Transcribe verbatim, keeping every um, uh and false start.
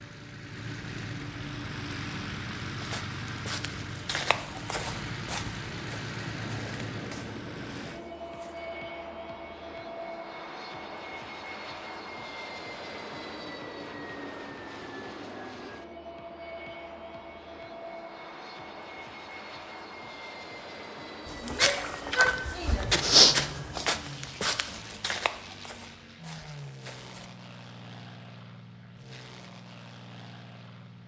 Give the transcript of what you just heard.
(no speech)